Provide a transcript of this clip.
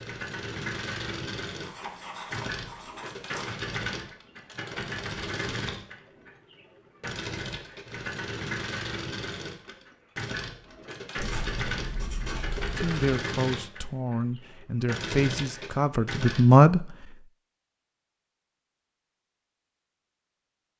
Their clothes torn and their faces covered with mud,